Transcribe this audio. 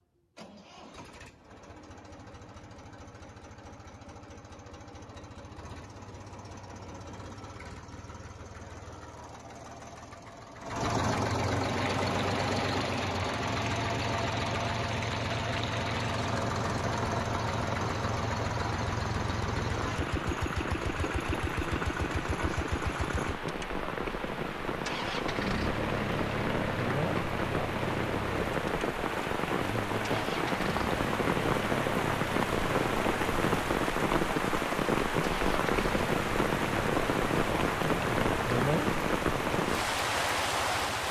(no speech)